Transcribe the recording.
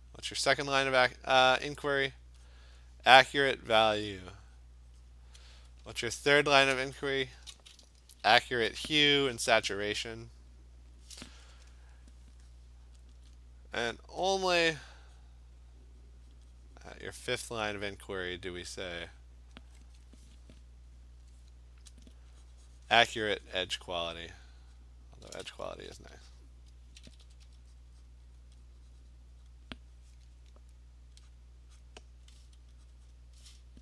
What's your second line of inquiry? Accurate value. What's your third line of inquiry? Accurate hue and saturation. And only at your fifth line of inquiry do we say accurate edge quality. Although edge quality is nice.